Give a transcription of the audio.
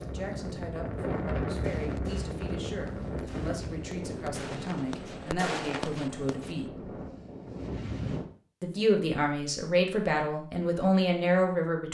Jackson tied up before Harper's Ferry, he's defeated sure, unless he retreats across the Potomac, and that would be equivalent to a defeat. The view of the armies, arrayed for battle, and with only a narrow river between